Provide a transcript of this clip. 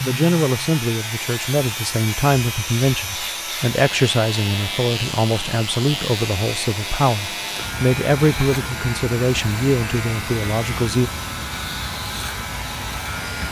The General Assembly of the Church met at the same time with the Convention, and exercising an authority almost absolute over the whole civil power, made every political consideration yield to their theological zeal.